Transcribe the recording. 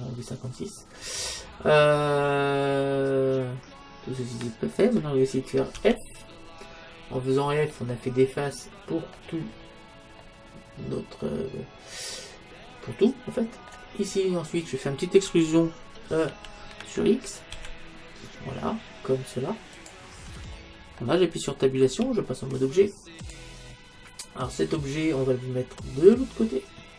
du 56. Tout ceci n'est pas fait. Maintenant on va essayer de faire F. En faisant F, on a fait des faces pour tout notre... pour tout en fait. Ici ensuite je fais une petite extrusion sur X. Voilà, comme cela. Là j'appuie sur tabulation, je passe en mode objet. Alors cet objet on va le mettre de l'autre côté.